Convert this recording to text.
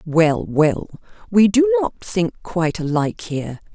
Well, well, we do not think quite alike here.